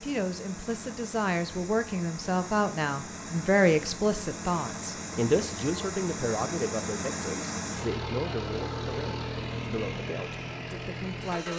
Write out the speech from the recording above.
Tito's implicit desires were working themselves out now in very explicit thoughts. In thus usurping the prerogative of their victims, they ignored the rule of the ring below the belt. Did the Greek flag